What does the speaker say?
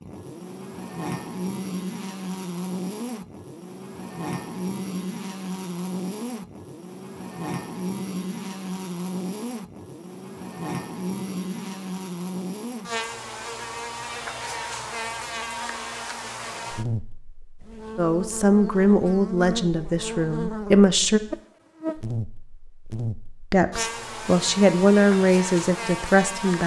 Oh, some grim old legend of this room. It must sure depths, while she had one arm raised as if to thrust him back.